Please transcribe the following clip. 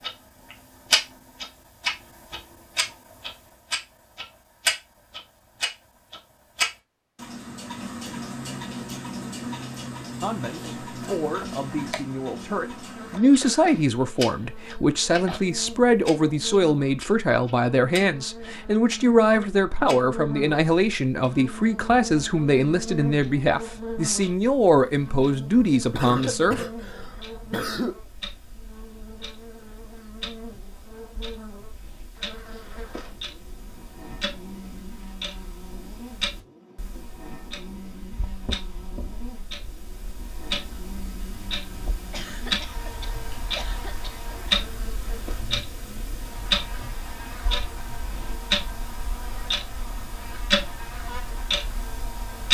Convent, or a BC mural turret. New societies were formed, which silently spread over the soil made fertile by their hands, and which derived their power from the annihilation of the free classes whom they enlisted in their behalf. The seigneur imposed duties upon the serf,